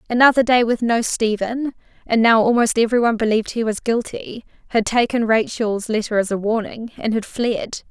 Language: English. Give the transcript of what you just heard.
Another day with no Stephen, and now almost everyone believed he was guilty, had taken Rachel's letter as a warning and had fled.